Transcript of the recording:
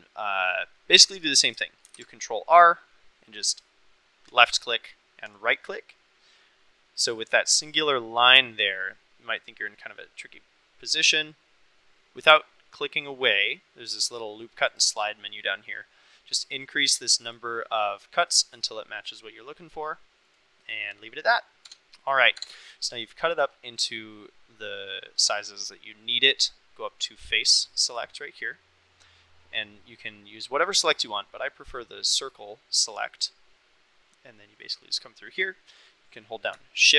basically do the same thing. Do Control R and just left click and right click. So with that singular line there, you might think you're in kind of a tricky position. Without clicking away, there's this little loop cut and slide menu down here. Just increase this number of cuts until it matches what you're looking for, and leave it at that. All right, so now you've cut it up into the sizes that you need it. Go up to Face Select right here, and you can use whatever select you want, but I prefer the circle select. And then you basically just come through here. You can hold down Shift